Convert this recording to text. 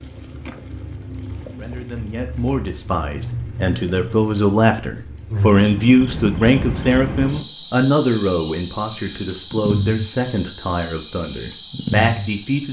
Render them yet more despised, and to their foes a laughter. For in view stood rank of seraphim, another row in posture to displode their second tire of thunder. Back defeated